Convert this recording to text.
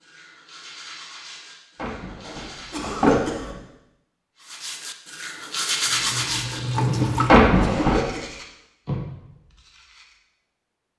(no speech)